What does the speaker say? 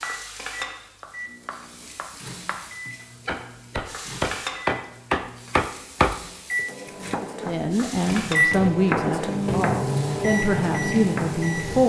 And for some weeks after the fall, then perhaps even looking before.